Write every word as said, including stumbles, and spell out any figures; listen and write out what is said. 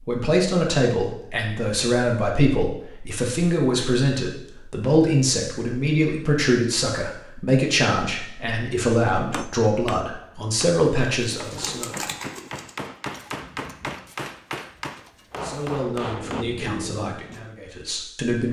When placed on a table, and though surrounded by people, if a finger was presented, the bold insect would immediately protrude its sucker, make a charge, and, if allowed, draw blood on several patches of the snow. So well known from the accounts of Arctic navigators to have been